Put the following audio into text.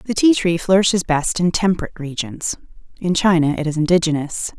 The tea tree flourishes best in temperate regions. In China, it is indigenous,